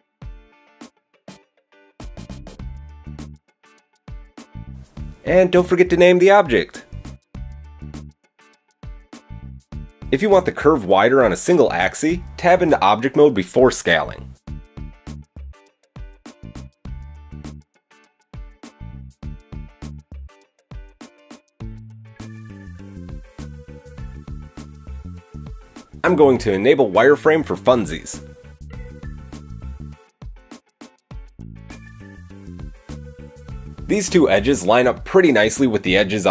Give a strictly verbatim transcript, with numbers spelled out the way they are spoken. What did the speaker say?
And don't forget to name the object. If you want the curve wider on a single axis, tab into object mode before scaling. I'm going to enable wireframe for funsies. These two edges line up pretty nicely with the edges